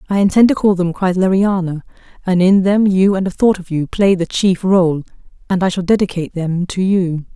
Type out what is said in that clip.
I intend to call them Chrysleriana, and in them you and a thought of you play the chief role, and I shall dedicate them to you.